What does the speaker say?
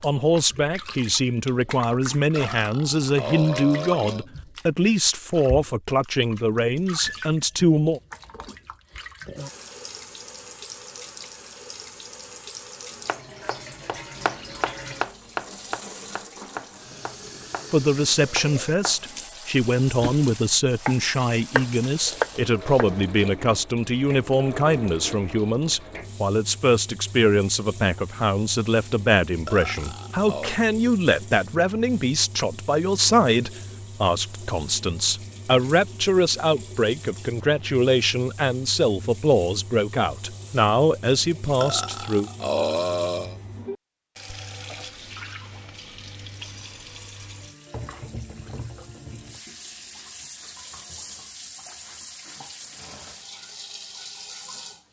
On horseback he seemed to require as many hands as a Hindu god, at least 4 for clutching the reins, and 2 more. For the reception fest, she went on with a certain shy eagerness. It had probably been accustomed to uniform kindness from humans, while its first experience of a pack of hounds had left a bad impression. "How can you let that ravening beast trot by your side?" asked Constance. A rapturous outbreak of congratulation and self-applause broke out. Now, as he passed through...